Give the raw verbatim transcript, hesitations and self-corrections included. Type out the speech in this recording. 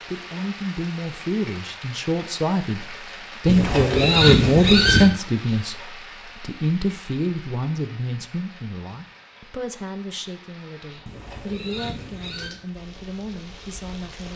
could only be more foolish and short-sighted than to allow a morbid sensitiveness to interfere with one's advancement in life. Bert's hand was shaking a little, but he blew out the candle, and then for the moment he saw nothing